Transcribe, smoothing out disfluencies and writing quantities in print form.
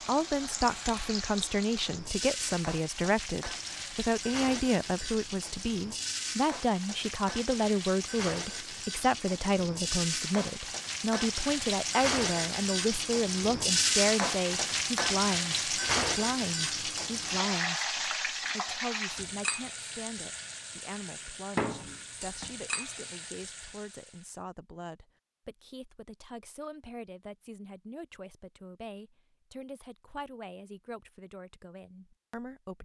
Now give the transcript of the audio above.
All then stalked off in consternation to get somebody as directed, without any idea of who it was to be. That done, she copied the letter word for word, except for the title of the poem submitted. Melby pointed at everywhere, and will whisper and look and stare and say, "He's blind, he's blind, he's blind." "I tell you, Susan, I can't stand it." The animal plunged. Bathsheba instantly gazed towards it and saw the blood. But Keith, with a tug so imperative that Susan had no choice but to obey, turned his head quite away as he groped for the door to go in. Farmer opened